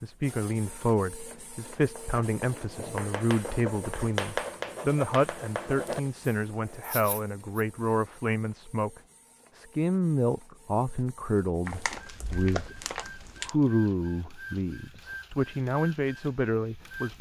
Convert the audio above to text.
The speaker leaned forward, his fist pounding emphasis on the rude table between them. Then the hut and 13 sinners went to hell in a great roar of flame and smoke. Skim milk often curdled with huru leaves, which he now inveighed so bitterly was